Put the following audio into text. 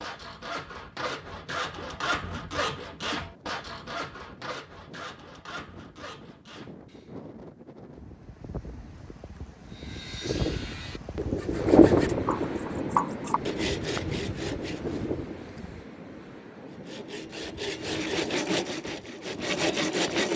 (no speech)